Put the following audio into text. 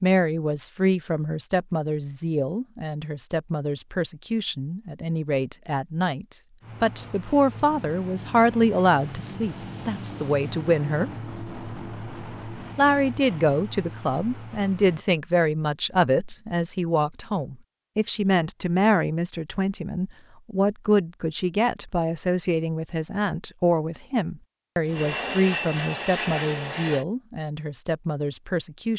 Mary was free from her stepmother's zeal and her stepmother's persecution, at any rate at night. But the poor father was hardly allowed to sleep. That's the way to win her. Larry did go to the club, and did think very much of it as he walked home. If she meant to marry Mr. Twentyman, what good could she get by associating with his aunt or with him? Mary was free from her stepmother's zeal and her stepmother's persecution,